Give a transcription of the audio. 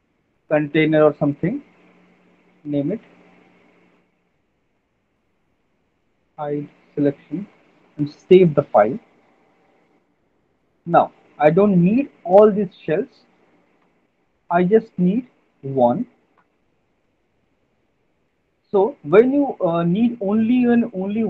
container or something, name it hide selection, and save the file. Now I don't need all these shells, I just need one. So when you need only